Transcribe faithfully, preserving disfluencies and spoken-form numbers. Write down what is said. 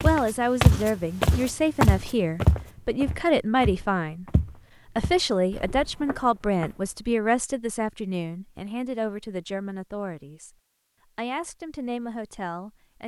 Well, as I was observing, you're safe enough here, but you've cut it mighty fine. Officially, a Dutchman called Brent was to be arrested this afternoon and handed over to the German authorities. I asked him to name a hotel,